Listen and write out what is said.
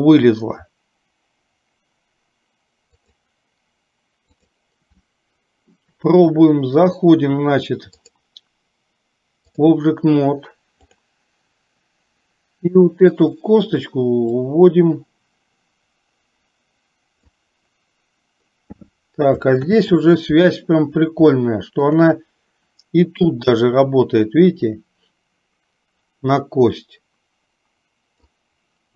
вылезла. Пробуем, заходим, значит, в Object Mode. И вот эту косточку вводим. Так, а здесь уже связь прям прикольная, что она и тут даже работает, видите, на кость.